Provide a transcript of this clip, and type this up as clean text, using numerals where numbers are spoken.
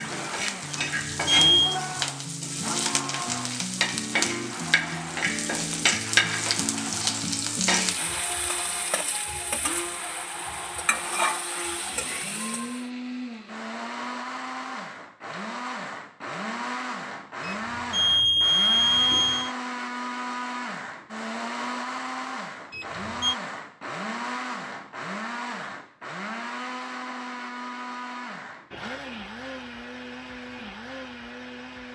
(no speech)